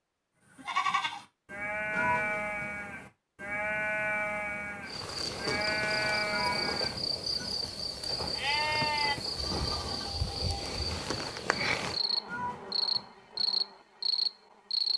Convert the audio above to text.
(no speech)